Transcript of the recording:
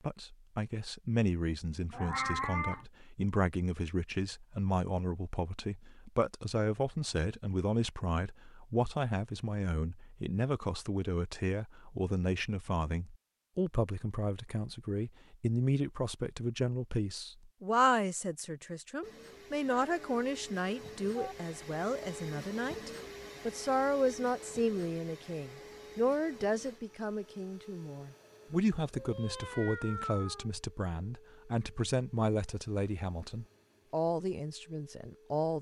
But I guess many reasons influenced his conduct in bragging of his riches and my honourable poverty. But, as I have often said, and with honest pride, what I have is my own. It never cost the widow a tear, or the nation a farthing. All public and private accounts agree in the immediate prospect of a general peace. Why, said Sir Tristram, may not a Cornish knight do as well as another knight? But sorrow is not seemly in a king, nor does it become a king to mourn. Will you have the goodness to forward the enclosed to Mr. Brand, and to present my letter to Lady Hamilton? All the instruments and all